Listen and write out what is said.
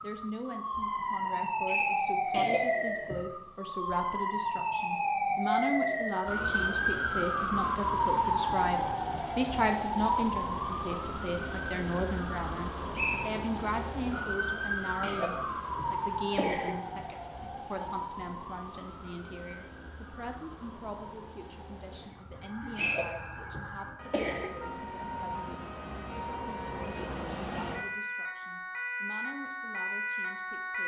There's no instance upon record of so prodigious a growth or so rapid a destruction. The manner in which the latter change takes place is not difficult to describe. These tribes have not been driven from place to place like their northern brethren, but they have been gradually enclosed within narrow limits, like the game within the thicket, before the huntsmen plunge into the interior. The present and probable future condition of the Indian tribes which inhabit the territory possessed by the prodigiously prolonged age and rapid a destruction, the manner in which the latter change takes place